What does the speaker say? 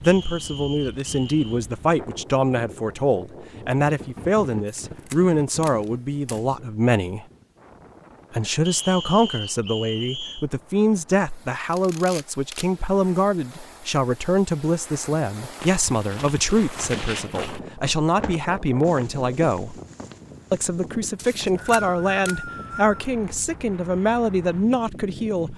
Then Percival knew that this indeed was the fight which Domna had foretold, and that if he failed in this, ruin and sorrow would be the lot of many. "And shouldst thou conquer," said the lady, "with the fiend's death, the hallowed relics which King Pellam guarded shall return to bliss this land." "Yes, mother, of a truth," said Percival. "I shall not be happy more until I go." "Relics of the crucifixion fled our land. Our king, sickened of a malady that naught could heal,